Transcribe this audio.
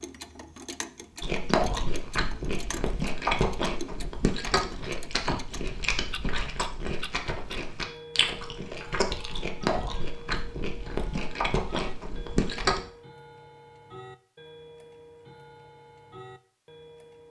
(no speech)